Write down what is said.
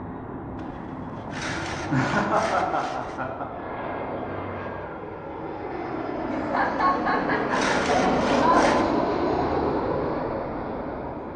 (no speech)